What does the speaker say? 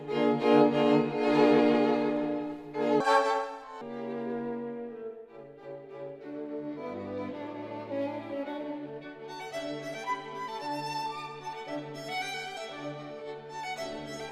(no speech)